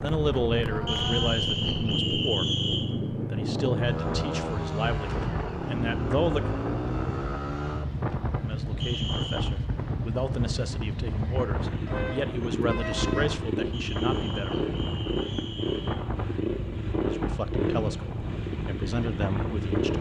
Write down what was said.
Then a little later it was realized that Newton was poor, that he still had to teach for his livelihood, and that though as location professor, without the necessity of taking orders, yet it was rather disgraceful that he should not be better his reflecting telescope, and presented them with the instrument.